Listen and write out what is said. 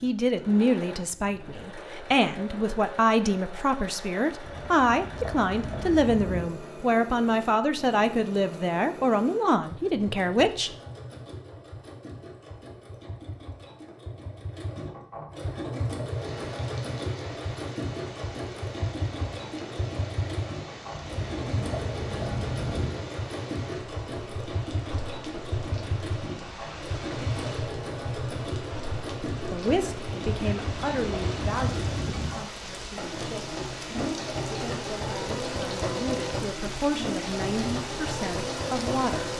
He did it merely to spite me, and, with what I deem a proper spirit, I declined to live in the room, whereupon my father said I could live there or on the lawn. He didn't care which. The whiskey became utterly valuable to a proportion of 90% of water.